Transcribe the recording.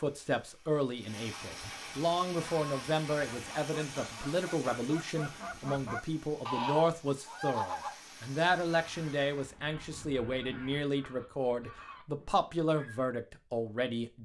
footsteps early in April. Long before November, it was evident that the political revolution among the people of the North was thorough, and that election day was anxiously awaited merely to record the popular verdict already